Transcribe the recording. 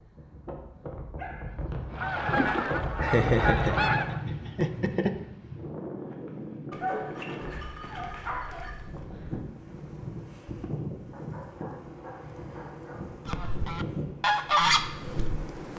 (no speech)